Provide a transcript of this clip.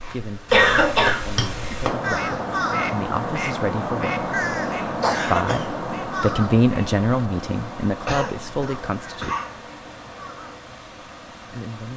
given 4 when we enter the home and the office is ready for work. 5. They convene a general meeting and the club is fully constituted.